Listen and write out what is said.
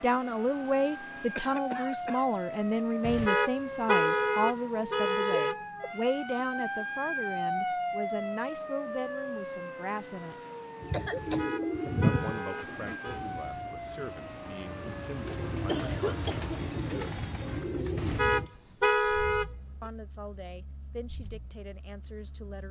Down a little way the tunnel grew smaller and then remained the same size all the rest of the way. Way down at the farther end was a nice little bedroom with some grass in it. Not long about Frank Lookingglass, the servant, being the symbol of Irish hospitality and good. Correspondence all day. Then she dictated answers to letters